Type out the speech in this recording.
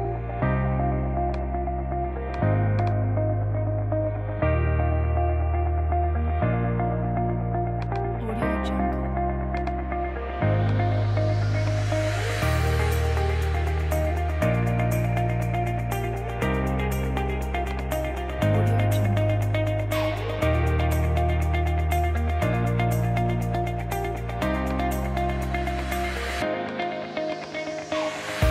(no speech)